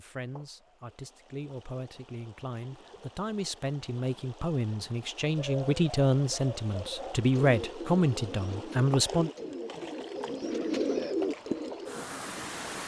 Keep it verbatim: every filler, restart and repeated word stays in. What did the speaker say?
friends, artistically or poetically inclined, the time is spent in making poems and exchanging witty turns sentiments, to be read, commented on, and respond.